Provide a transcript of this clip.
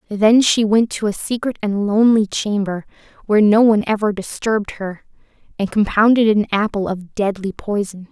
Then she went to a secret and lonely chamber where no one ever disturbed her, and compounded an apple of deadly poison.